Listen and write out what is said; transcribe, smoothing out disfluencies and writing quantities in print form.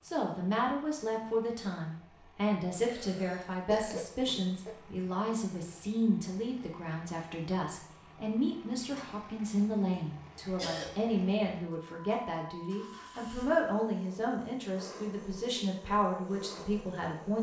So the matter was left for the time, and as if to verify Beth's suspicions, Eliza was seen to leave the grounds after dusk and meet Mr. Hopkins in the lane, to allow any man who would forget that duty and promote only his own interests through the position of power to which the people had appointed him.